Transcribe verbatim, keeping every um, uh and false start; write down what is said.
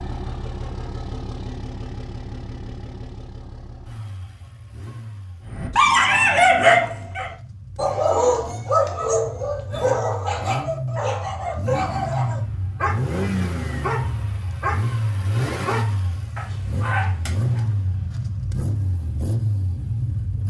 (no speech)